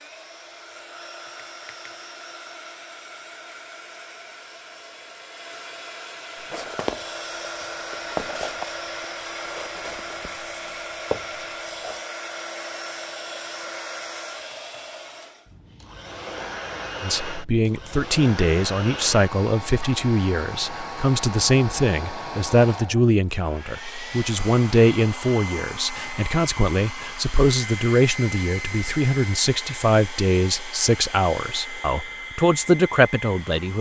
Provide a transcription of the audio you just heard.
being 13 days on each cycle of 52 years, comes to the same thing as that of the Julian calendar, which is 1 day in 4 years, and consequently supposes the duration of the year to be 365 days, 6 hours. Towards the decrepit old lady who